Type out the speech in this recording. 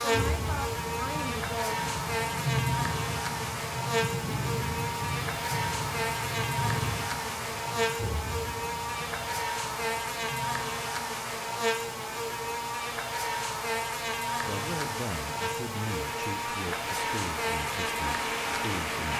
Well, well done, a good meal cheap work for school from assistant, school from